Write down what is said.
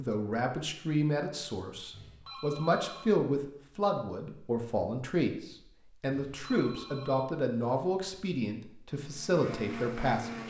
the rapid stream at its source was much filled with floodwood or fallen trees, and the troops adopted a novel expedient to facilitate their passage.